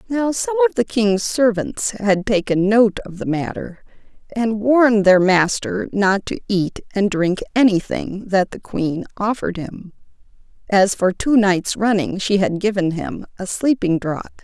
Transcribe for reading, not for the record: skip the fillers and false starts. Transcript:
Now some of the king's servants had taken note of the matter, and warned their master not to eat and drink anything that the queen offered him, as for 2 nights running she had given him a sleeping draught.